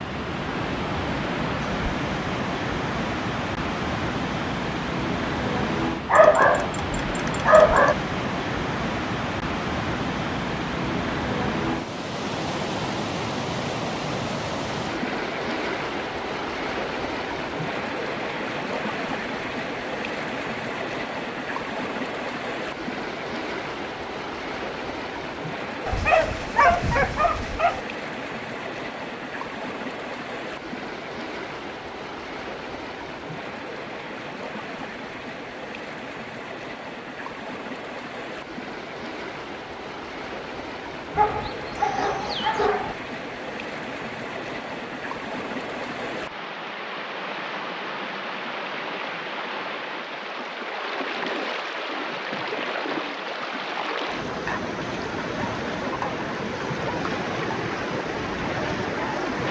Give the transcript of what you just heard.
(no speech)